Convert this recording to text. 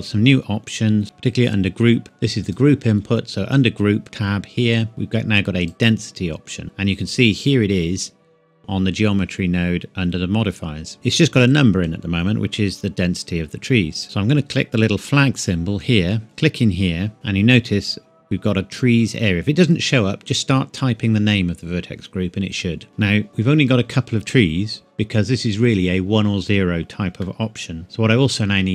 Some new options, particularly under group. This is the group input. So under group tab here, we've now got a density option, and you can see here it is on the geometry node under the modifiers. It's just got a number in at the moment, which is the density of the trees. So I'm going to click the little flag symbol here, click in here, and you notice we've got a trees area. If it doesn't show up, just start typing the name of the vertex group and it should. Now, we've only got a couple of trees because this is really a 1 or 0 type of option. So what I also now need